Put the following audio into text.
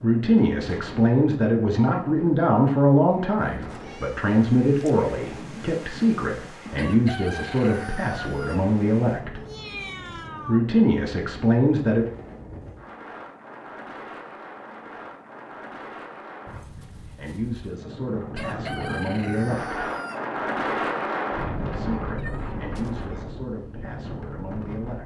Rutinius explains that it was not written down for a long time, but transmitted orally, kept secret, and used as a sort of password among the elect. Rutinius explains that it used as a sort of password among the elect. Secret, and used as a sort of password among the elect.